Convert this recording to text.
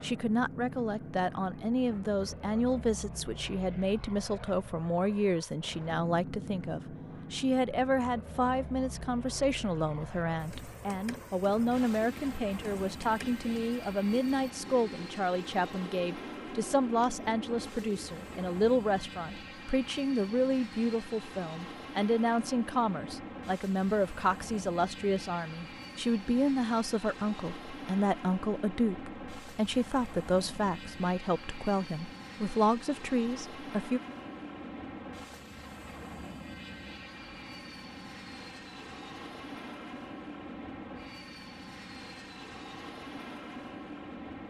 She could not recollect that on any of those annual visits which she had made to Mistletoe for more years than she now liked to think of, she had ever had 5 minutes' conversation alone with her aunt. And a well-known American painter was talking to me of a midnight scolding Charlie Chaplin gave to some Los Angeles producer in a little restaurant, preaching the really beautiful film and denouncing commerce like a member of Coxey's illustrious army. She would be in the house of her uncle, and that uncle a duke, and she thought that those facts might help to quell him. With logs of trees, a few